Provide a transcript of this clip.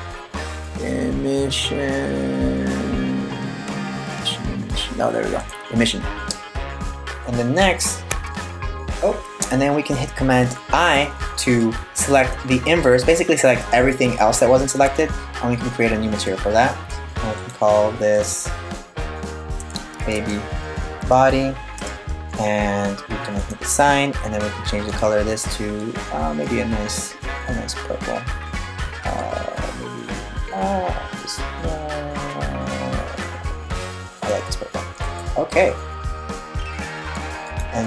Emission. Oh, there we go. Emission. And then next, and then we can hit Command I to select the inverse, basically select everything else that wasn't selected, and we can create a new material for that. And we can call this baby body, and we can hit the sign, and then we can change the color of this to maybe a nice purple. I like this purple. Okay.